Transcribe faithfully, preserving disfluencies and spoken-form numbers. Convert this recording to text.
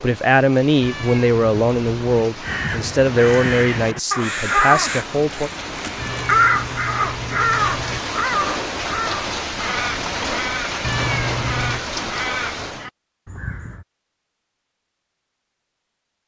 But if Adam and Eve, when they were alone in the world, instead of their ordinary night's sleep, had passed the whole twenty...